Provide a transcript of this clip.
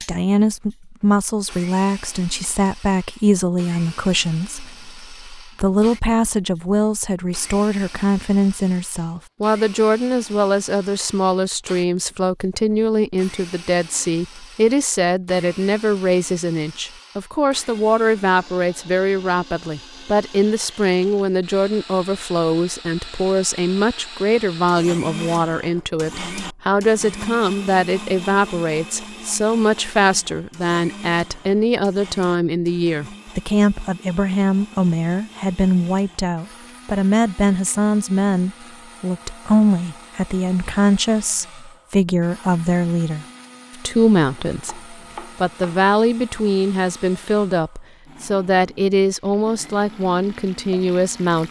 Diana's muscles relaxed and she sat back easily on the cushions. The little passage of Will's had restored her confidence in herself. While the Jordan as well as other smaller streams flow continually into the Dead Sea, it is said that it never raises an inch. Of course, the water evaporates very rapidly, but in the spring, when the Jordan overflows and pours a much greater volume of water into it, how does it come that it evaporates so much faster than at any other time in the year? The camp of Ibrahim Omer had been wiped out, but Ahmed Ben Hassan's men looked only at the unconscious figure of their leader. 2 mountains, but the valley between has been filled up so that it is almost like one continuous mountain.